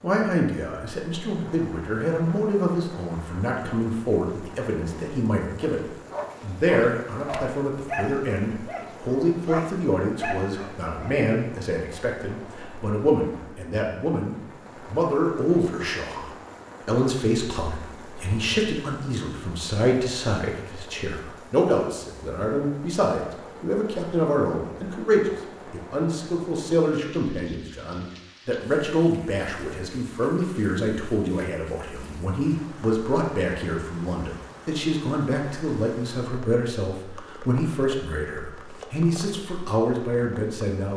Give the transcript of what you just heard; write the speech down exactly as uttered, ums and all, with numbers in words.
Why, my dear, I said Mister Bidwitter had a motive of his own for not coming forward with the evidence that he might have given. There, on a platform at the further end, holding forth to the audience was not a man, as I had expected, but a woman, and that woman, Mother Oldershaw. Ellen's face clouded, and he shifted uneasily from side to side of his chair. No doubt, said Leonard, and besides, we have a captain of our own, and courageous, if unskillful sailors your companions, John. That wretched old Bashwood has confirmed the fears I told you I had about him when he was brought back here from London. That she has gone back to the likeness of her better self when he first married her, and he sits for hours by her bedside now